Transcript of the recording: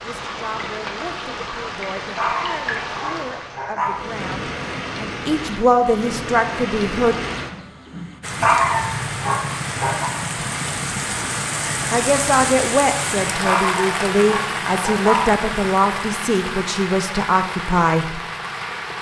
Mr. Jobber lifted the pool boy entirely clear of the ground, and each blow that he struck could be heard. "I guess I'll get wet," said Toby ruefully, as he looked up at the lofty seat which he was to occupy.